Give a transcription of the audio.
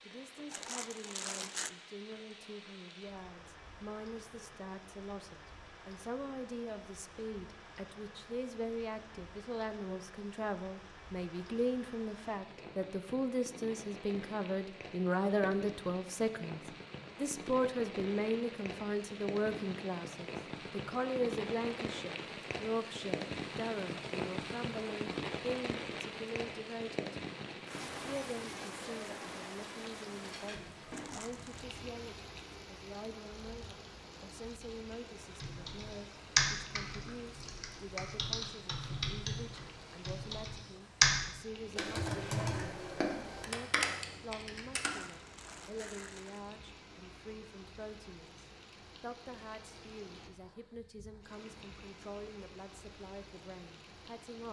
The distance covered in the race is generally 200 yards, minus the start velocity, and some idea of the speed at which these very active little animals can travel may be gleaned from the fact that the full distance has been covered in rather under 12 seconds. This sport has been mainly confined to the working classes. The colliers of Lancashire, Yorkshire, Durham and Northumberland being particularly devoted to it. Here then is seen that the mechanism in the body, owing to physiology, as riding on motor, or sensory motor system of nerves, which can produce, without the consciousness of the individual, and automatically, a series of muscular movements, not long and muscular, elegantly arched, and free from throatiness. Dr. Hart's view is that hypnotism comes from controlling the blood supply of the brain, cutting off